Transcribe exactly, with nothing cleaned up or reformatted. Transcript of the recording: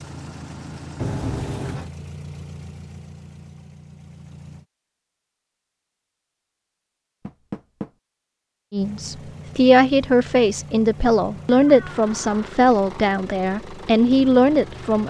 Thea hid her face in the pillow. Learned it from some fellow down there, and he learned it from